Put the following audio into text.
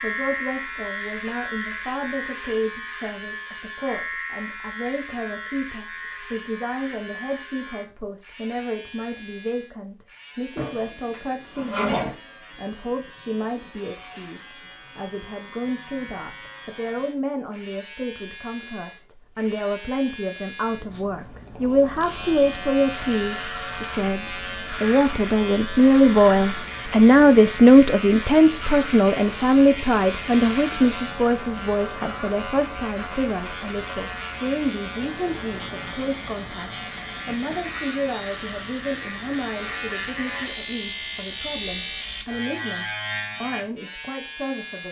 For George Westall was now in the far better paid service of the court, and a very clever keeper, his designs on the head keeper's post whenever it might be vacant. Mrs. Westall courtesied and hoped she might be excused, as it had grown so dark, but their own men on the estate would come first, and there were plenty of them out of work. "You will have to wait for your tea," she said. "The water doesn't nearly boil." And now this note of intense personal and family pride, under which Mrs. Boyce's voice had for the first time quivered a little. During these recent weeks of close contact, a mother's singularity had risen in her mind to the dignity at least of a problem, an enigma. Mine is quite serviceable.